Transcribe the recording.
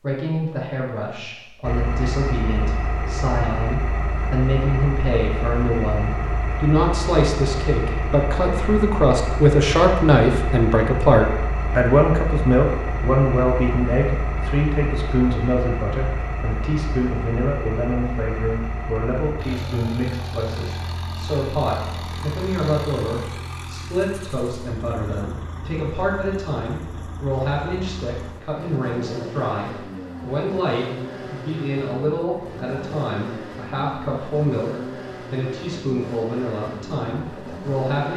breaking the hairbrush on the disobedient scion and making him pay for a new one. Do not slice this cake, but cut through the crust with a sharp knife and break apart. Add 1 cup of milk, 1 well-beaten egg, 3 tablespoons of melted butter, and a teaspoon of vanilla or lemon flavoring, or a level teaspoon mixed spices. Serve hot. If any are left over, split, toast, and butter them. Take a part at a time, roll half-inch thick, cut in rings, and fry. When light, beat in a little at a time, a half cup whole milk, and a teaspoonful vanilla at a time. Roll half